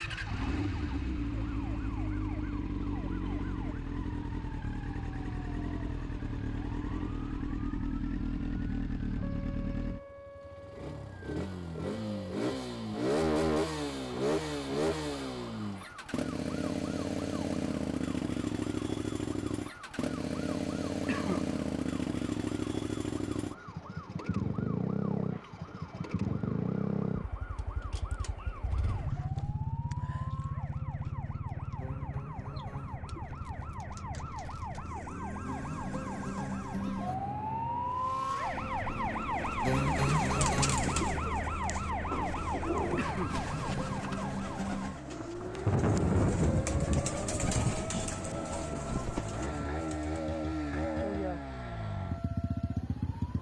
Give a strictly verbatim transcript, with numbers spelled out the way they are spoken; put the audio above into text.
(no speech)